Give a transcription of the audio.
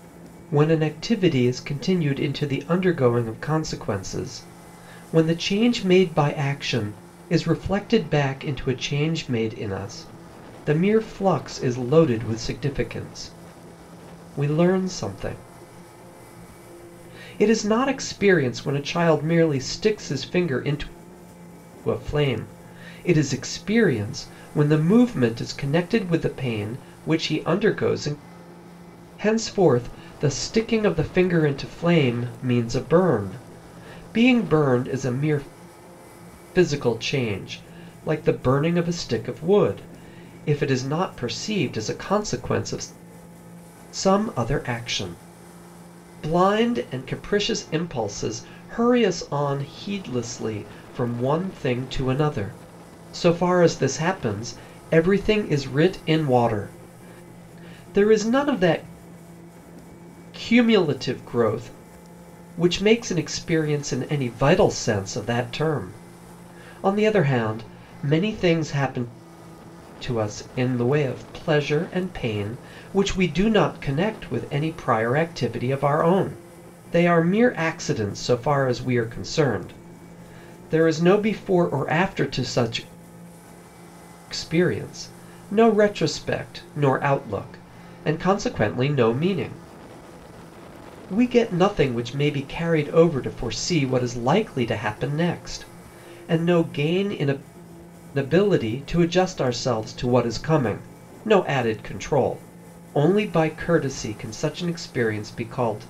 When an activity is continued into the undergoing of consequences, when the change made by action is reflected back into a change made in us, the mere flux is loaded with significance. We learn something. It is not experience when a child merely sticks his finger into a flame. It is experience when the movement is connected with the pain which he undergoes. Henceforth, the sticking of the finger into flame means a burn. Being burned is a mere physical change, like the burning of a stick of wood, if it is not perceived as a consequence of some other action. Blind and capricious impulses hurry us on heedlessly from one thing to another. So far as this happens, everything is writ in water. There is none of that cumulative growth which makes an experience in any vital sense of that term. On the other hand, many things happen to us in the way of pleasure and pain which we do not connect with any prior activity of our own. They are mere accidents so far as we are concerned. There is no before or after to such experience, no retrospect nor outlook, and consequently no meaning. We get nothing which may be carried over to foresee what is likely to happen next, and no gain in an ability to adjust ourselves to what is coming, no added control. Only by courtesy can such an experience be called